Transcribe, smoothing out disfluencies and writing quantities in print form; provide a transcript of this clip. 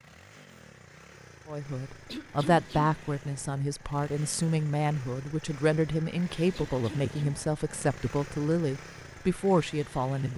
boyhood, of that backwardness on his part in assuming manhood which had rendered him incapable of making himself acceptable to Lily before she had fallen into